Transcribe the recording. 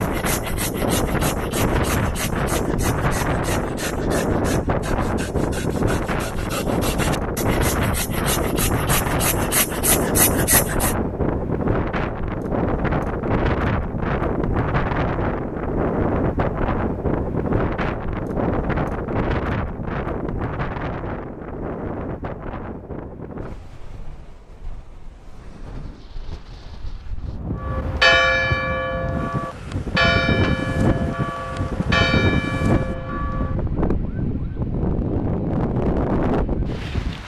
(no speech)